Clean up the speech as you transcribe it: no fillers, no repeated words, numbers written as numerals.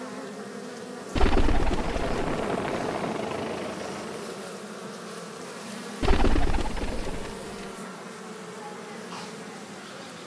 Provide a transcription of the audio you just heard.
(no speech)